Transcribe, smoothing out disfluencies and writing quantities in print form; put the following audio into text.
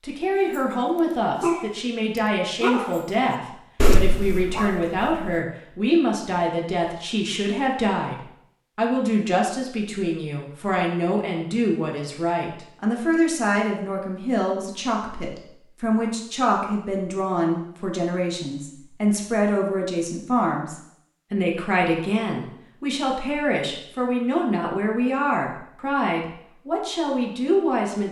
to carry her home with us, that she may die a shameful death. But if we return without her, we must die the death she should have died. I will do justice between you, for I know and do what is right." On the further side of Norcombe Hill was a chalk pit, from which chalk had been drawn for generations, and spread over adjacent farms. And they cried again, "We shall perish, for we know not where we are." Cried, "What shall we do, wise men